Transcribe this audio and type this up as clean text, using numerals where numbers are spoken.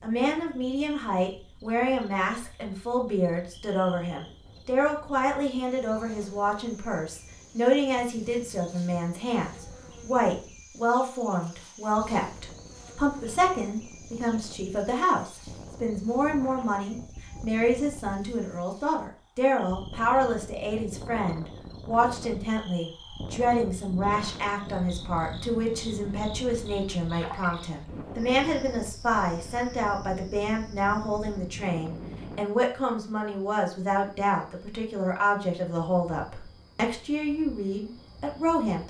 A man of medium height, wearing a mask and full beard, stood over him. Darrow quietly handed over his watch and purse, noting as he did so the man's hands. White, well-formed, well-kept. Pump II becomes chief of the house, spends more and more money, marries his son to an earl's daughter. Darrow, powerless to aid his friend, watched intently, dreading some rash act on his part to which his impetuous nature might prompt him. The man had been a spy sent out by the band now holding the train, and Whitcomb's money was, without doubt, the particular object of the holdup. Next year you read at Roehampton.